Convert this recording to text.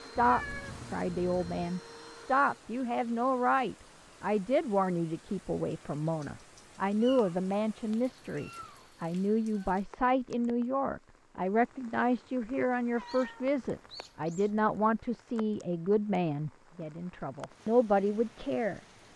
"Stop!" cried the old man. "Stop! You have no right. I did warn you to keep away from Mona. I knew of the mansion mystery. I knew you by sight in New York. I recognized you here on your first visit. I did not want to see a good man get in trouble. Nobody would care.